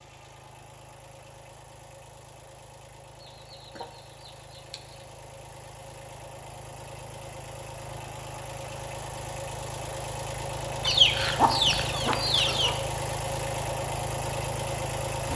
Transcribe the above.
(no speech)